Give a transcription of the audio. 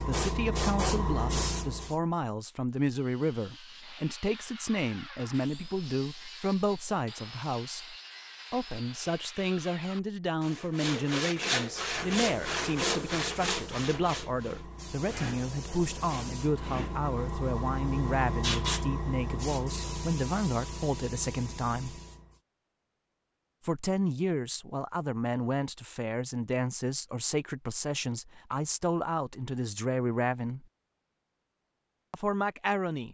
The city of Council Bluffs is 4 miles from the Missouri River and takes its name, as many people do, from both sides of the house. Often such things are handed down for many generations. The mare seems to be constructed on the bluff order. The retinue had pushed on a good half-hour through a winding ravine with steep naked walls when the vanguard halted a second time. For 10 years, while other men went to fairs and dances or sacred processions, I stole out into this dreary ravine. For Mac Arony,